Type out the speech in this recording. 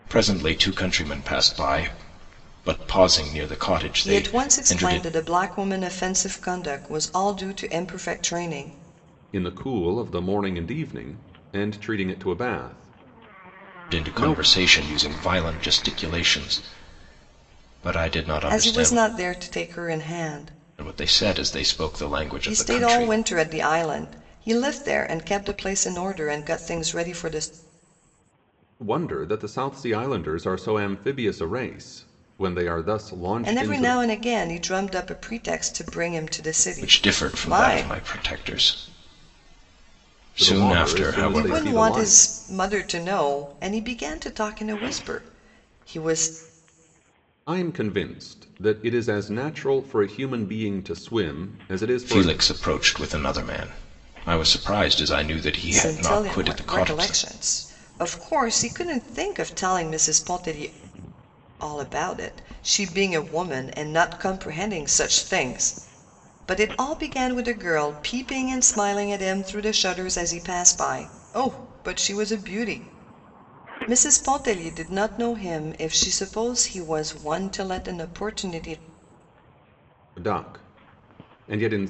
Presently 2 countrymen passed by, but pausing near the cottage, they at once explained that the black woman's offensive conduct was all due to imperfect training. In the cool of the morning and evening, and treating it to a bath. Into conversation using violent gesticulations, but I did not understand. As he was not there to take her in hand. And what they said as they spoke the language of the country. He stayed all winter at the island. He lived there and kept the place in order and got things ready for the... Wonder that the South Sea Islanders are so amphibious a race, when they are thus launched into... And every now and again he drummed up a pretext to bring him to the city. Which differed from that of my protectors. Soon after, however... He wouldn't want his mother to know, and he began to talk in a whisper. He was... I am convinced that it is as natural for a human being to swim as it is for... Felix approached with another man. I was surprised, as I knew that he had not quitted the cottage. Of course, he couldn't think of telling Mrs. Pontellier all about it, she being a woman and not comprehending such things. But it all began with a girl peeping and smiling at him through the shutters as he passed by. Oh, but she was a beauty. Mrs. Pontellier did not know him if she supposed he was one to let an opportunity... Duck. And yet in